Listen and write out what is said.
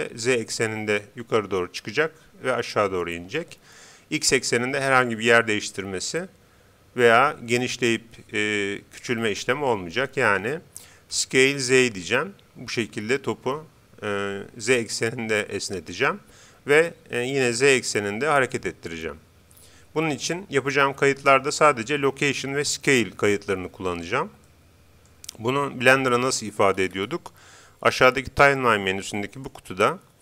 Z ekseninde yukarı doğru çıkacak ve aşağı doğru inecek. X ekseninde herhangi bir yer değiştirmesi veya genişleyip küçülme işlemi olmayacak. Yani scale Z diyeceğim. Bu şekilde topu Z ekseninde esneteceğim ve yine Z ekseninde hareket ettireceğim. Bunun için yapacağım kayıtlarda sadece location ve scale kayıtlarını kullanacağım. Bunu Blender'a nasıl ifade ediyorduk? Aşağıdaki timeline menüsündeki bu kutuda